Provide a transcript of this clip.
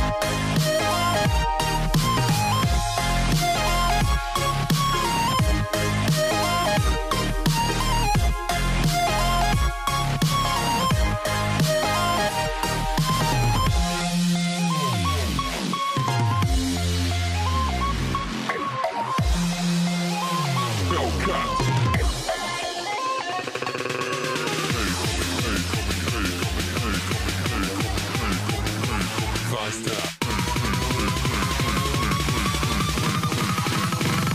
Faster.